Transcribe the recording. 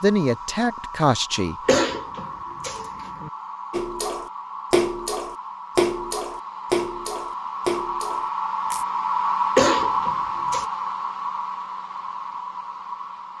Then he attacked Koshchi.